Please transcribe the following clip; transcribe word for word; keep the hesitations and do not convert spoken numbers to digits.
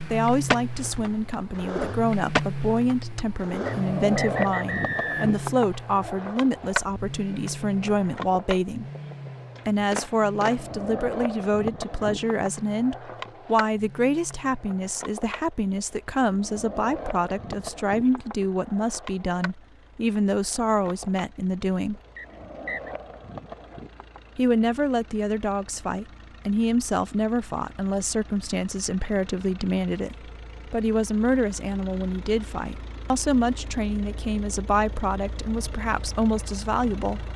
They always liked to swim in company with a grown-up of buoyant temperament and inventive mind, and the float offered limitless opportunities for enjoyment while bathing. And as for a life deliberately devoted to pleasure as an end, why, the greatest happiness is the happiness that comes as a byproduct of striving to do what must be done, even though sorrow is met in the doing. He would never let the other dogs fight, and he himself never fought unless circumstances imperatively demanded it. But he was a murderous animal when he did fight. Also much training that came as a byproduct and was perhaps almost as valuable